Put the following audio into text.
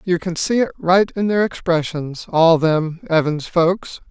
You can see it right in their expressions, all them Evans folks.